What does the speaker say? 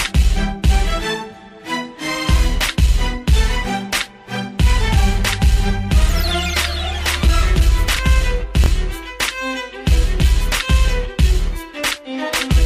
(no speech)